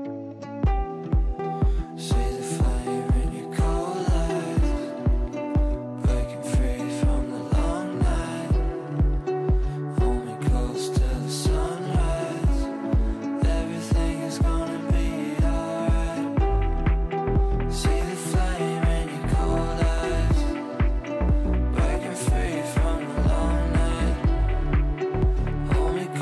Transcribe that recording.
(no speech)